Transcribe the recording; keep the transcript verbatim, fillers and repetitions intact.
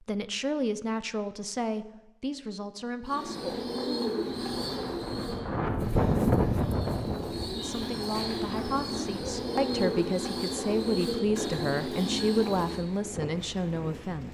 then it surely is natural to say, these results are impossible. Is something wrong with the hypotheses? I liked her because he could say what he pleased to her, and she would laugh and listen and show no offense.